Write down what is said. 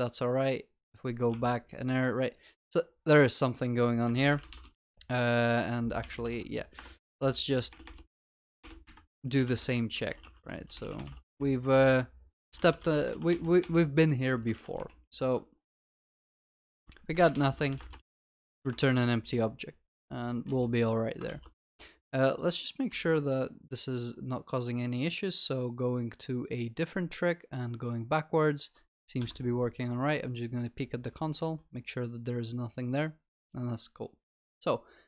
That's alright. If we go back and there, right? So there is something going on here. And actually, yeah. Let's just do the same check, right? So we've we've been here before. So we got nothing. Return an empty object, and we'll be alright there. Let's just make sure that this is not causing any issues. So going to a different trick and going backwards seems to be working alright. I'm just going to peek at the console, make sure that there is nothing there, and that's cool. So